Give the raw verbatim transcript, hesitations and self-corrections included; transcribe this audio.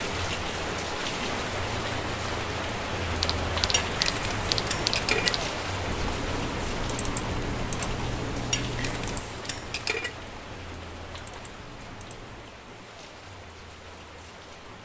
(no speech)